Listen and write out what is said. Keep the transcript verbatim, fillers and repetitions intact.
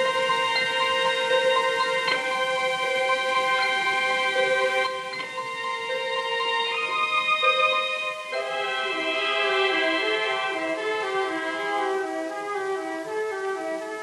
(no speech)